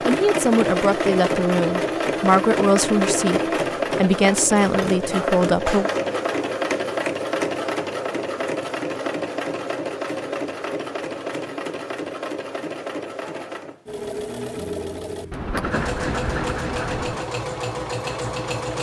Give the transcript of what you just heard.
When he had somewhat abruptly left the room, Margaret rose from her seat and began silently to hold up her